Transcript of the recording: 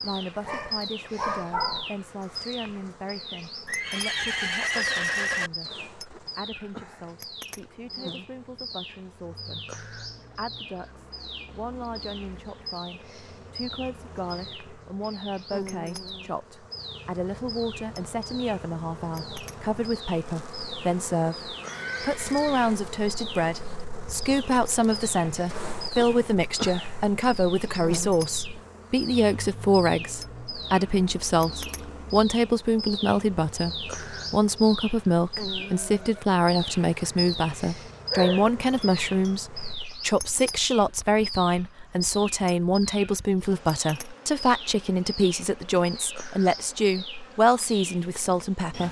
Line a buttered pie dish with the dough, then slice 3 onions very thin, and let cook in hot butter until tender. Add a pinch of salt, heat 2 tablespoonfuls of butter in a saucepan. Add the ducks, 1 large onion chopped fine, 2 cloves of garlic, and 1 herb bouquet chopped. Add a little water and set in the oven a half hour, covered with paper, then serve. Cut small rounds of toasted bread, scoop out some of the centre, fill with the mixture, and cover with a curry sauce. Beat the yolks of 4 eggs, add a pinch of salt, 1 tablespoonful of melted butter, 1 small cup of milk, and sifted flour enough to make a smooth batter. Drain 1 can of mushrooms, chop 6 shallots very fine, and sauté in 1 tablespoonful of butter. Cut a fat chicken into pieces at the joints and let stew, well seasoned with salt and pepper.